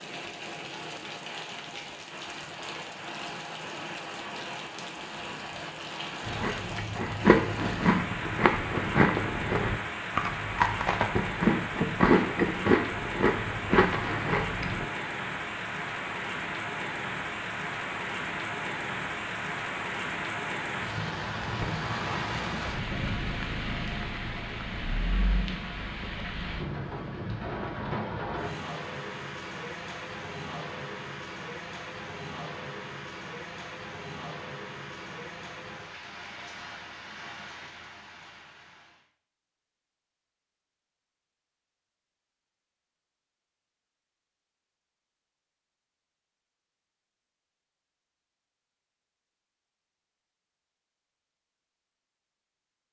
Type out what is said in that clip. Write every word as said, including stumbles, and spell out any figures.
(no speech)